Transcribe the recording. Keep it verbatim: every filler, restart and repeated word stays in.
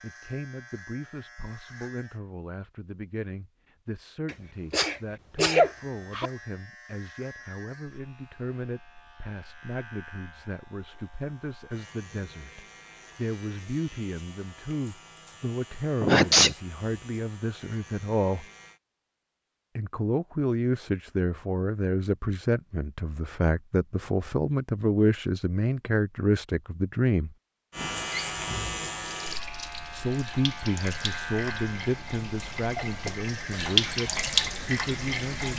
It came at the briefest possible interval after the beginning, this certainty, that to and fro about him, as yet however indeterminate, passed magnitudes that were stupendous as the desert. There was beauty in them too, though a terrible beauty, hardly of this earth at all. In colloquial usage, therefore, there is a presentment of the fact that the fulfilment of a wish is a main characteristic of the dream. So deeply has his soul been dipped in this fragment of ancient worship, he could remember